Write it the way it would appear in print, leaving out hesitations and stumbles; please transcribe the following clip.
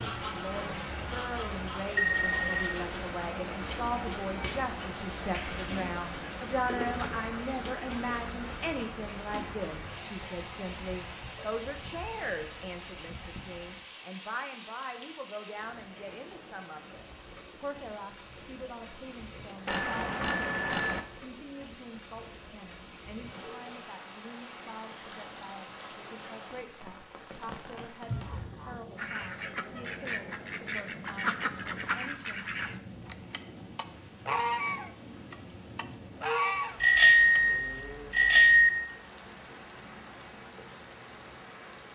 Lord Sterling raged until he left the wagon and saw the boy just as he stepped to the ground. Adoniram, I never imagined anything like this, she said simply. Those are chairs, answered Mr. King, and by we will go down and get into some of them. Courfeyrac, seated on a paving stone continued to insult the king, and each time with that gloomy cloud of projectiles, which is called great cloud, passed overhead with its terrible sound, he assailed the first time.